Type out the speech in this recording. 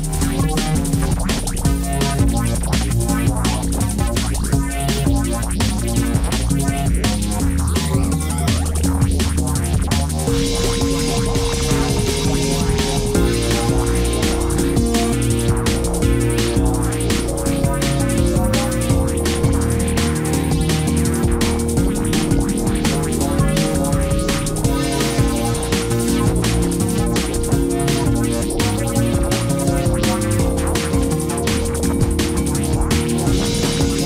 (no speech)